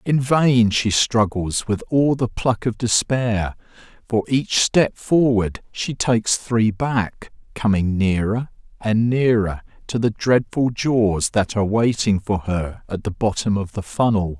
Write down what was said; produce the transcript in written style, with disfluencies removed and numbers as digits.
In vain she struggles with all the pluck of despair. For each step forward she takes 3 back, coming nearer and nearer to the dreadful jaws that are waiting for her at the bottom of the funnel.